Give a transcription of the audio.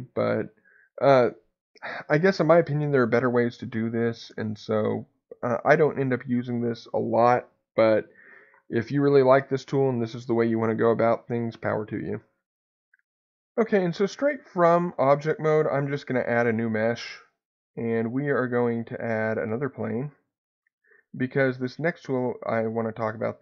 but I guess in my opinion there are better ways to do this, and so I don't end up using this a lot, but if you really like this tool and this is the way you want to go about things, power to you. Okay, and so straight from object mode, I'm just going to add a new mesh, and we are going to add another plane, because this next tool I want to talk about